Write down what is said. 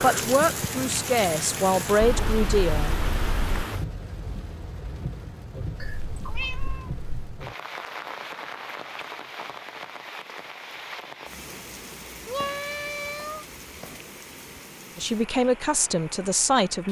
But work grew scarce while bread grew dear. She became accustomed to the sight of